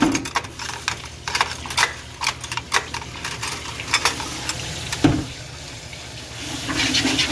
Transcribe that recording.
(no speech)